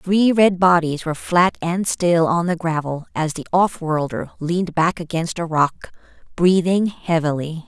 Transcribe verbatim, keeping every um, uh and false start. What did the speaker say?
Three red bodies were flat and still on the gravel as the off-worlder leaned back against a rock, breathing heavily.